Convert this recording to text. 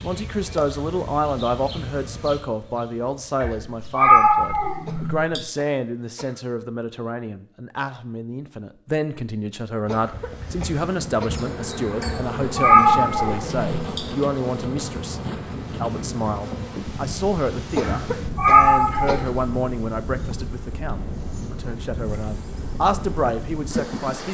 Monte Cristo is a little island I've often heard spoke of by the old sailors my father employed. A grain of sand in the centre of the Mediterranean, an atom in the infinite. Then, continued Chateau Renaud, since you have an establishment, a steward, and a hotel in the Champs-Élysées, you only want a mistress. Albert smiled. I saw her at the theatre, and heard her one morning when I breakfasted with the Count, returned Chateau Renaud. Ask Debray if he would sacrifice his